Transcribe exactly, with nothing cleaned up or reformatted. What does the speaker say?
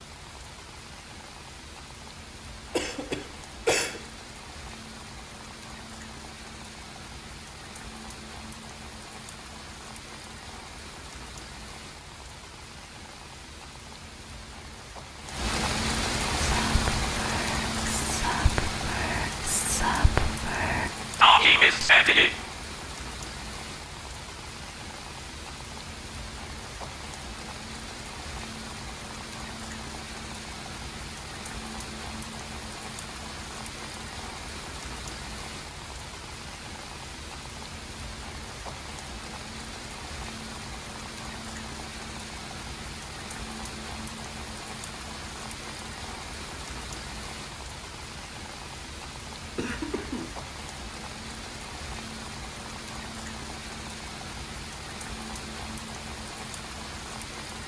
Talking is edited.